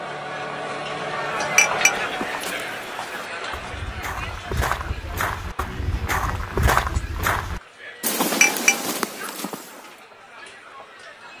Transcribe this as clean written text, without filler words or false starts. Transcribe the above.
(no speech)